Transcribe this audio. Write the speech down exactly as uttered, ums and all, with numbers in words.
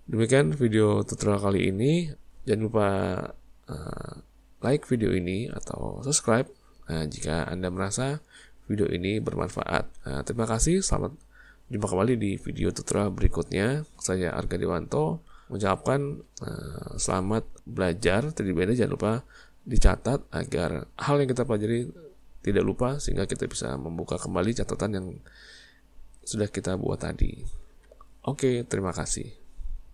Demikian video tutorial kali ini. Jangan lupa uh, like video ini atau subscribe uh, jika Anda merasa video ini bermanfaat. Uh, terima kasih, selamat jumpa kembali di video tutorial berikutnya. Saya Arga Dewanto mengucapkan uh, selamat belajar. Terlebih jangan lupa dicatat agar hal yang kita pelajari tidak lupa, sehingga kita bisa membuka kembali catatan yang sudah kita buat tadi. Oke, terima kasih.